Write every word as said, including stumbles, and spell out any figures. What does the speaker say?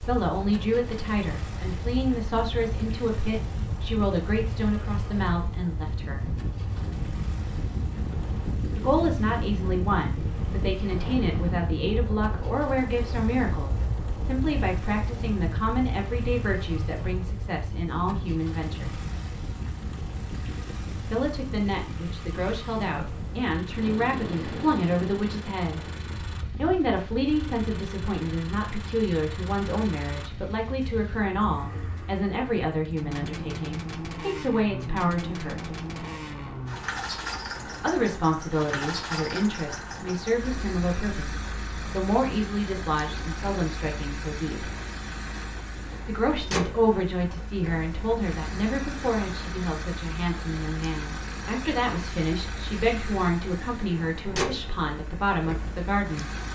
Hilda only drew it the tighter, and flinging the sorceress into a pit, she rolled a great stone across the mouth and left her. The goal is not easily won, but they can attain it without the aid of luck or rare gifts or miracles, simply by practicing the common everyday virtues that bring success in all human ventures. Scylla took the net which the Groac'h held out, and, turning rapidly, flung it over the witch's head. Knowing that a fleeting sense of disappointment is not peculiar to one's own marriage, but likely to occur in all, as in every other human undertaking, takes away its power to hurt. Other responsibilities, other interests, may serve a similar purpose, though more easily dislodged and seldom striking so deep. The Groac'h seemed overjoyed to see her, and told her that never before had she beheld such a handsome young man. After that was finished, she begged Houarn to accompany her to a fish pond at the bottom of the garden,